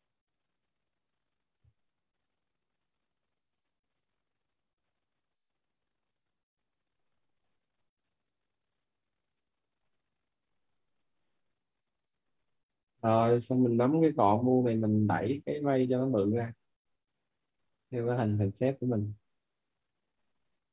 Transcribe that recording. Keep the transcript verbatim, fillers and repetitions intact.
Rồi xong mình bấm cái cọ mua này, mình đẩy cái vây cho nó bự ra theo cái hình hình xếp của mình.